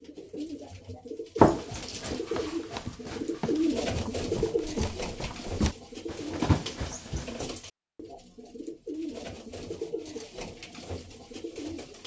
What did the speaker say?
(no speech)